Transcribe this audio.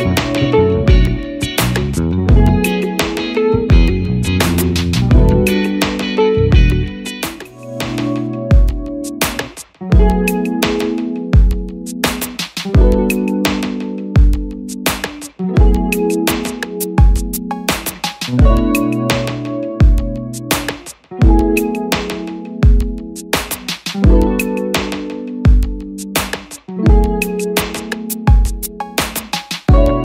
(no speech)